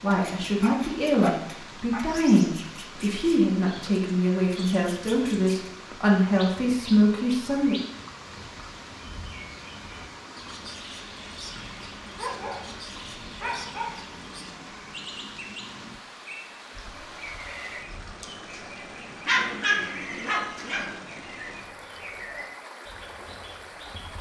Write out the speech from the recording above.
Why, I should not be ill, be dying, if he had not taken me away from Hellstone to this unhealthy, smoky sunny.